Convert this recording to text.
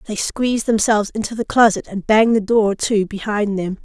They squeezed themselves into the closet and banged the door to behind them.